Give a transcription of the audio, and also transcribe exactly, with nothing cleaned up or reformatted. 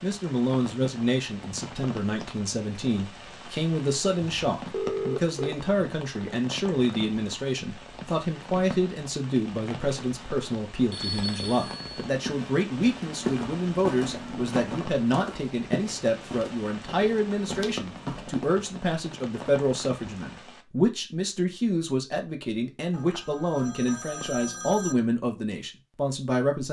Mister Malone's resignation in September nineteen seventeen came with a sudden shock, because the entire country, and surely the administration, thought him quieted and subdued by the President's personal appeal to him in July. But that showed great weakness with women voters was that you had not taken any step throughout your entire administration to urge the passage of the federal suffrage amendment, which Mister Hughes was advocating and which alone can enfranchise all the women of the nation. Sponsored by Representative